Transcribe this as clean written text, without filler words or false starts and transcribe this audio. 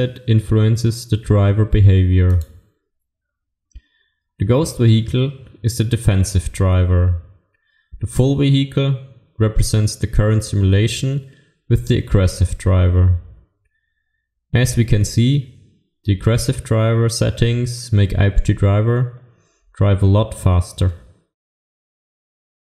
that influences the driver behavior. The ghost vehicle is the defensive driver. The full vehicle represents the current simulation with the aggressive driver. As we can see, the aggressive driver settings make IPG Driver drive a lot faster.